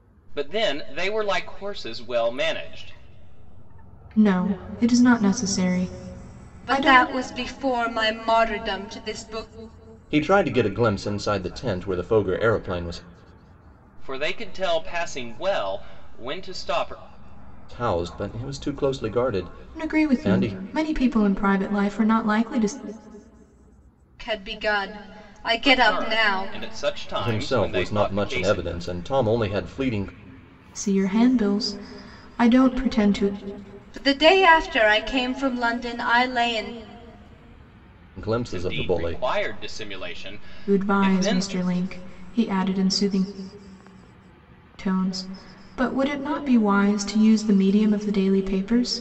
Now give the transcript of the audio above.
But then they were like horses well managed. No, it is not necessary. But that was before my martyrdom to this book. He tried to get a glimpse inside the tent where the Fokker aeroplane was. For they could tell passing well when to stop her. Housed, but it was too closely guarded. I agree with you. Many people in private life are not likely to... Had begun. I get up now. And at such times, himself was not much in evidence, and Tom only had fleeting... See your handbills. I don't pretend to... But the day after I came from London, I lay in... glimpses of the bully. Required dissimulation. You advise, Mr. Link, he added in soothing tones. But would it not be wise to use the medium of the daily papers?